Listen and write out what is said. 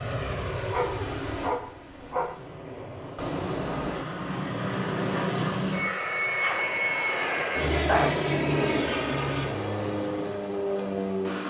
(no speech)